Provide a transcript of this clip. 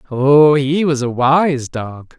Oh, he was a wise dog.